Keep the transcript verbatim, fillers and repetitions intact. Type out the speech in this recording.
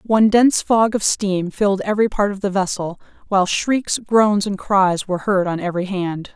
One dense fog of steam filled every part of the vessel, while shrieks, groans, and cries were heard on every hand.